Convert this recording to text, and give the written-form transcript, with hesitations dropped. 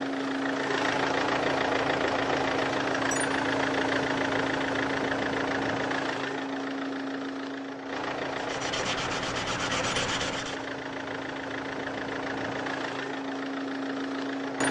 (no speech)